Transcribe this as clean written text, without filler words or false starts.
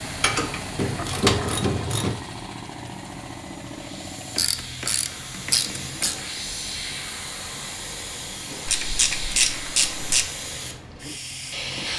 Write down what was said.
(no speech)